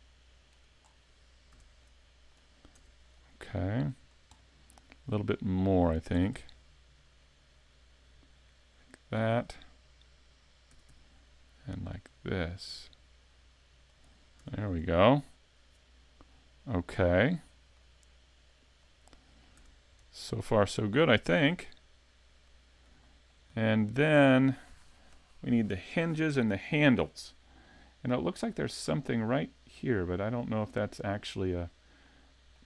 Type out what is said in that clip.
Okay. A little bit more, I think. Like that. And like this. There we go. Okay. So far so good, I think. And then we need the hinges and the handles. And it looks like there's something right here, but I don't know if that's actually a